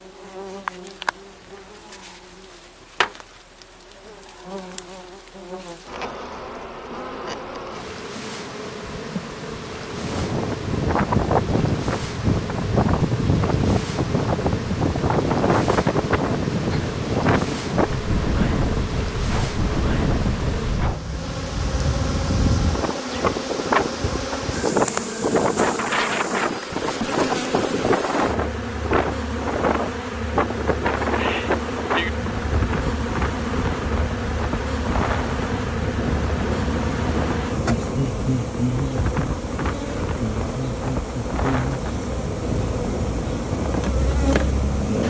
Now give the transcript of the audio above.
(no speech)